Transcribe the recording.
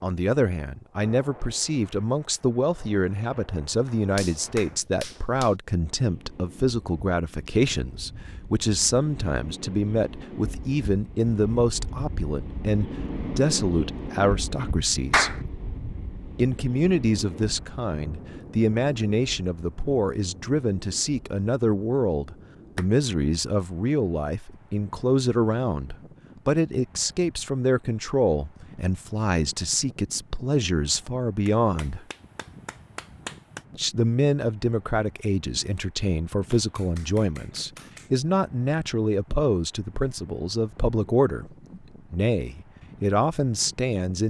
On the other hand, I never perceived amongst the wealthier inhabitants of the United States that proud contempt of physical gratifications, which is sometimes to be met with even in the most opulent and dissolute aristocracies. In communities of this kind, the imagination of the poor is driven to seek another world. The miseries of real life enclose it around, but it escapes from their control and flies to seek its pleasures far beyond. The men of democratic ages entertain for physical enjoyments is not naturally opposed to the principles of public order. Nay, it often stands in